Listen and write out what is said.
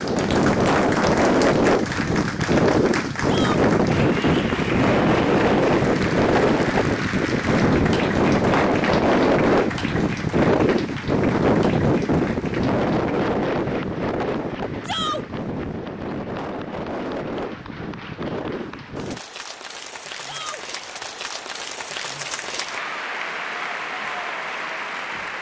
(no speech)